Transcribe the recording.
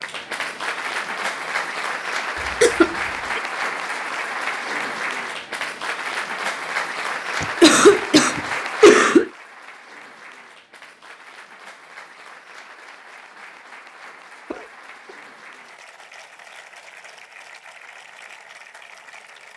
(no speech)